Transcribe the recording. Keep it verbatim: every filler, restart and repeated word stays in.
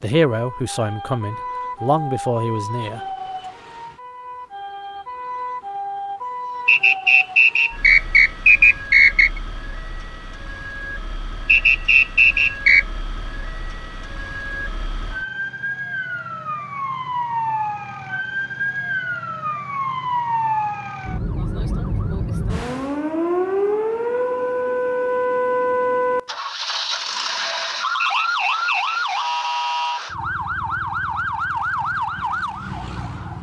The hero, who saw him coming, long before he was near.